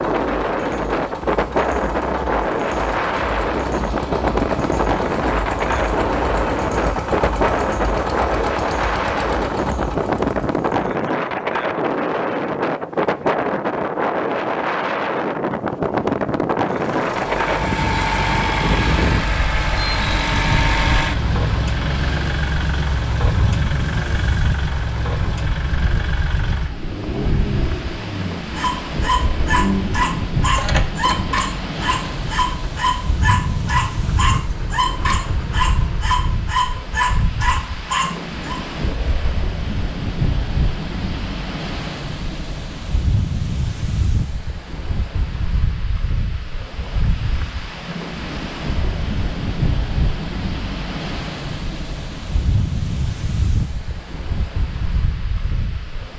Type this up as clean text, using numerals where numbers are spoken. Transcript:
(no speech)